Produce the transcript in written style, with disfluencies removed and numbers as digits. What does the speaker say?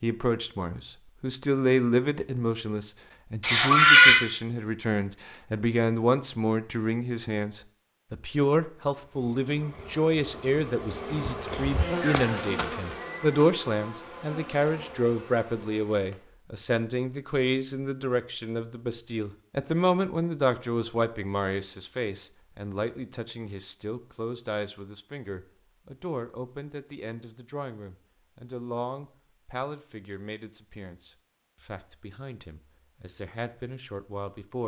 He approached Marius, who still lay livid and motionless, and to whom the physician had returned, and began once more to wring his hands. The pure, healthful, living, joyous air that was easy to breathe inundated him. The door slammed, and the carriage drove rapidly away, ascending the quays in the direction of the Bastille. At the moment when the doctor was wiping Marius's face, and lightly touching his still closed eyes with his finger, a door opened at the end of the drawing-room, and a long, pallid figure made its appearance, in fact behind him, as there had been a short while before.